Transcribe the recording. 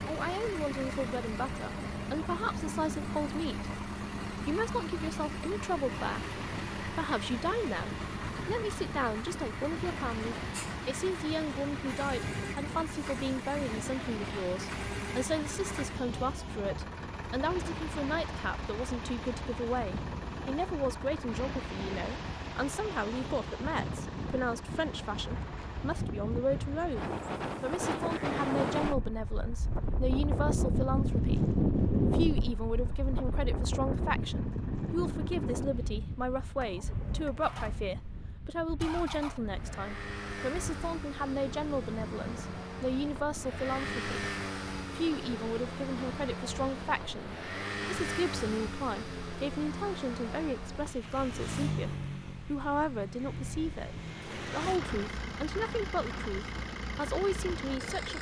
Oh, I only want a little bread and butter, and perhaps a slice of cold meat. You must not give yourself any trouble, Claire. Perhaps you dine now. Let me sit down, just like one of your family. It seems the young woman who died had a fancy for being buried in something of yours, and so the sisters came to ask for it, and I was looking for a nightcap that wasn't too good to give away. He never was great in geography, you know, and somehow he thought that Metz, pronounced French fashion, must be on the road to Rome. But Mrs. Thornton had no general benevolence, no universal philanthropy. Few even would have given him credit for strong affection. You will forgive this liberty, my rough ways, too abrupt I fear, but I will be more gentle next time. But Mrs. Thornton had no general benevolence, no universal philanthropy. Few even would have given him credit for strong affection. Mrs. Gibson, in reply, gave an intelligent and very expressive glance at Cynthia, who, however, did not perceive it. The whole truth, and nothing but the truth, has always seemed to me such a